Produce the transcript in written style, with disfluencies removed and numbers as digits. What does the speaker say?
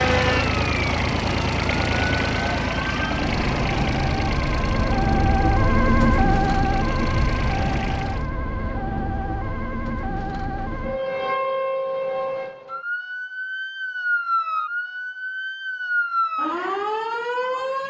(no speech)